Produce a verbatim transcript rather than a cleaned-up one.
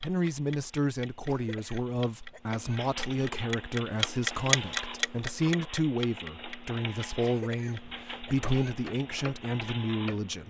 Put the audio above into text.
Henry's ministers and courtiers were of as motley a character as his conduct, and seemed to waver, during this whole reign, between the ancient and the new religion.